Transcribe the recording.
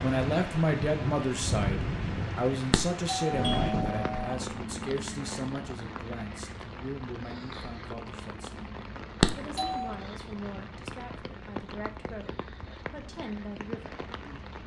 When I left my dead mother's side, I was in such a state of mind that I passed with scarcely so much as a glance at the room where my newfound father fell sleeping. It was 8 miles from Warwick to Stratford by the direct road, but 10 by the river.